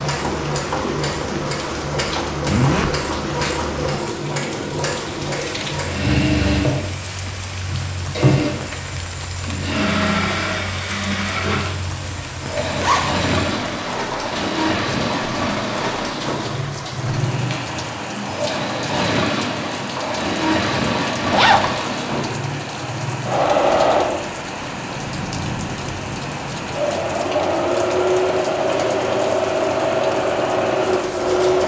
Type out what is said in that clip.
(no speech)